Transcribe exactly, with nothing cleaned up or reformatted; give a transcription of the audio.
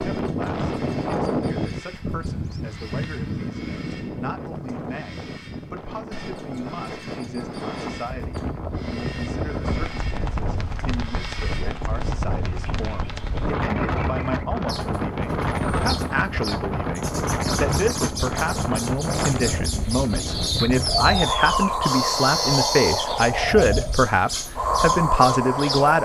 Kevin laughed. It's clear that such persons as the writer of these notes not only may, but positively must exist in our society, when we consider the circumstances in the midst of which our society is formed. It ended by my almost believing, perhaps actually believing, that this was perhaps my normal condition, moment, when if I had happened to be slapped in the face, I should, perhaps, have been positively glad